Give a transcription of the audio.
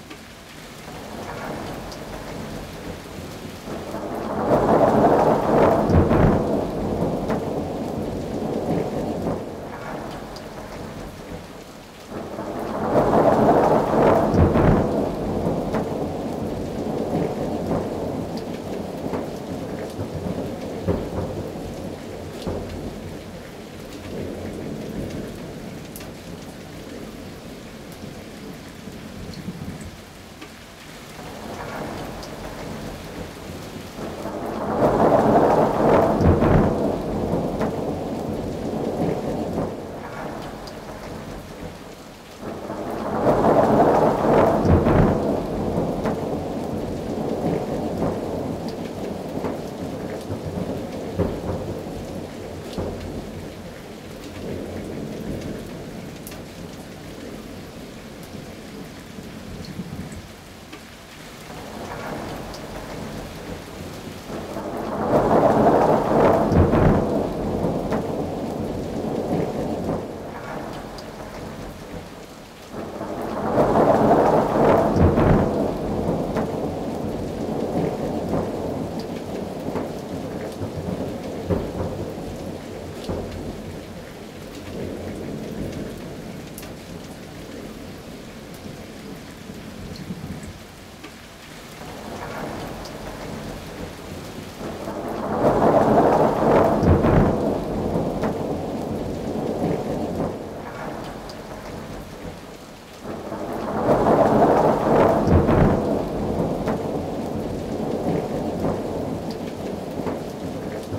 (no speech)